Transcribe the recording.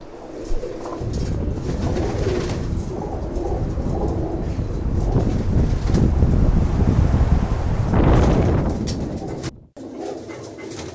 (no speech)